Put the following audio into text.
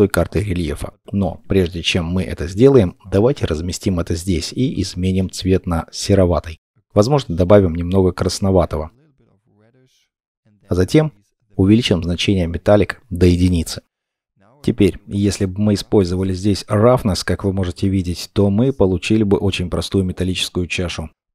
карты рельефа. Но прежде чем мы это сделаем, давайте разместим это здесь и изменим цвет на сероватый. Возможно, добавим немного красноватого. А затем увеличим значение Metallic до единицы. Теперь, если бы мы использовали здесь Roughness, как вы можете видеть, то мы получили бы очень простую металлическую чашу.